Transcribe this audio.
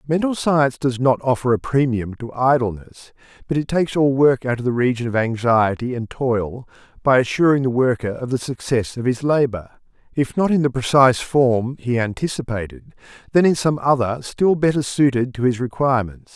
Mental science does not offer a premium to idleness, but it takes all work out of the region of anxiety and toil by assuring the worker of the success of his labour. If not in the precise form he anticipated, then in some other still better suited to his requirements.